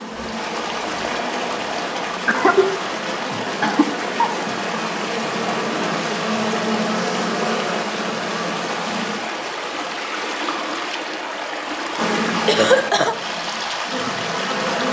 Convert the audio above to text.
(no speech)